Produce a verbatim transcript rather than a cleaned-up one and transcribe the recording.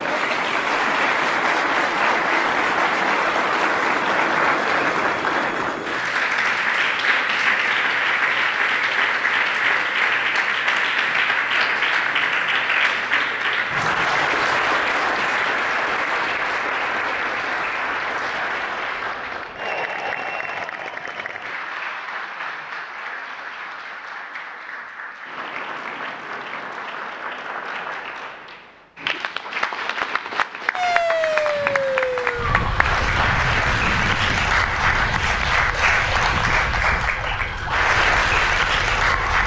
(no speech)